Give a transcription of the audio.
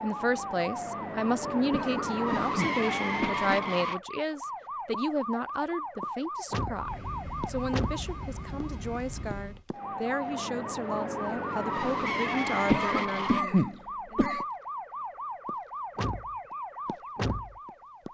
In the first place, I must communicate to you an observation which I have made, which is, that you have not uttered the faintest cry." So when the bishop was come to Joyous Gard, there he showed Sir Launcelot how the Pope had written to Arthur and unto him.